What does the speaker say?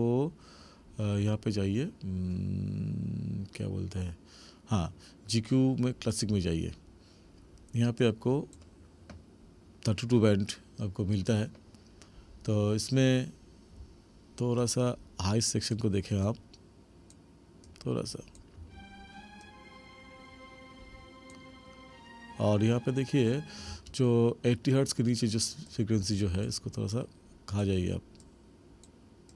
यहाँ पे जाइए, क्या बोलते हैं, हाँ GQ में क्लासिक में जाइए। यहाँ पे आपको 32 बैंड आपको मिलता है। तो इसमें थोड़ा सा हाई सेक्शन को देखें आप, थोड़ा सा, और यहाँ पे देखिए जो 80 हर्ट्ज़ के नीचे जो फ्रीक्वेंसी जो है इसको थोड़ा सा खा जाइए आप।